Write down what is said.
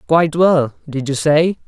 Quite well, did you say?